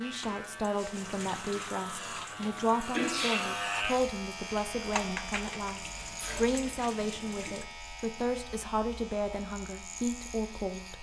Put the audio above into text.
A wee shout startled him from that brief rest, and a drop on his forehead told him that the blessed rain had come at last, bringing salvation with it, for thirst is harder to bear than hunger, heat or cold.